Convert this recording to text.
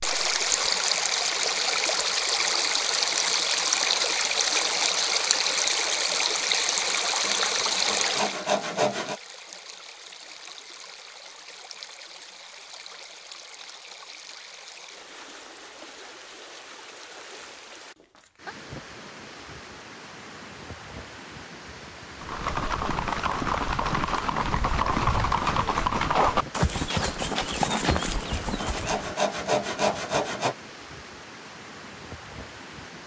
(no speech)